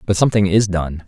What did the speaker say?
but something is done.